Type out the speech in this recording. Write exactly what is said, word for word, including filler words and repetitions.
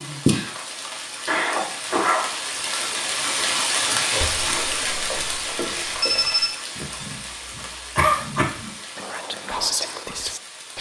(no speech)